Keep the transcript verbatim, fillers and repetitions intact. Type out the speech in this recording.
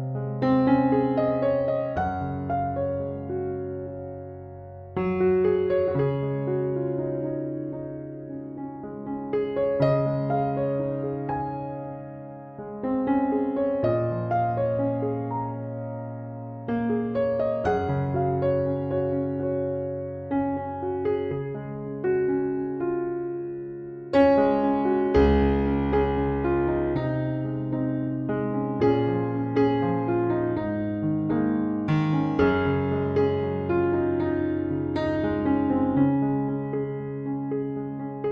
(no speech)